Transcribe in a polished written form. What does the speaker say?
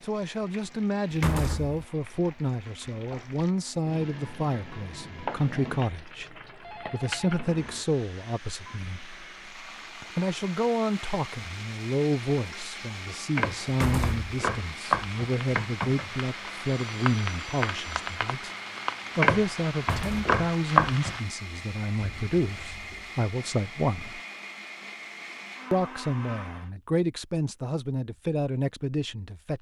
So I shall just imagine myself for a fortnight or so at one side of the fireplace in a country cottage, with a sympathetic soul opposite me. And I shall go on talking in a low voice while the sea sounds in the distance, and overhead the great black flood of wind polishes the lights. Of this, out of 10,000 instances that I might produce, I will cite one. Rock somewhere, and at great expense the husband had to fit out an expedition to fetch